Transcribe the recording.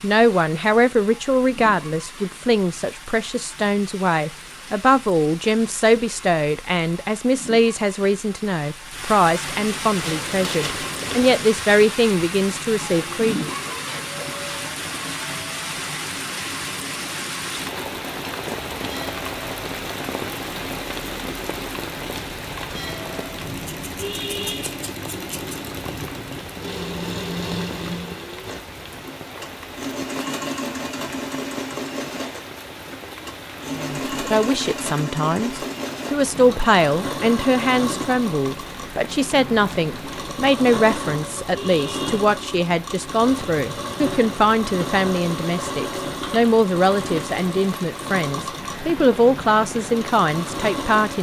No one, however rich or regardless, would fling such precious stones away. Above all, gems so bestowed and, as Miss Lees has reason to know, prized and fondly treasured. And yet this very thing begins to receive credence. I wish it sometimes. She was still pale, and her hands trembled, but she said nothing, made no reference, at least, to what she had just gone through. Who confined to the family and domestics, no more the relatives and intimate friends. People of all classes and kinds take part in